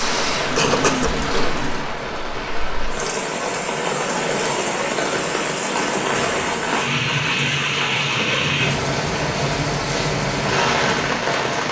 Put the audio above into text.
(no speech)